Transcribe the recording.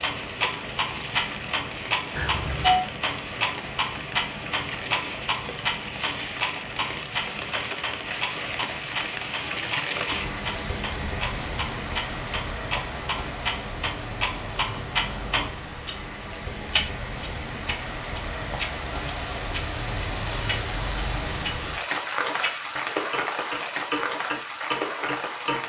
(no speech)